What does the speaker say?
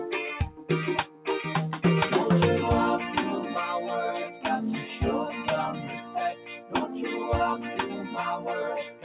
(no speech)